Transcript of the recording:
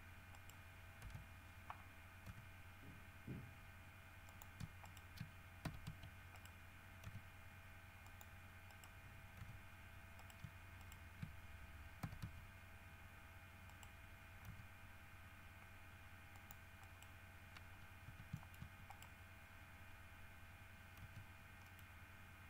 (no speech)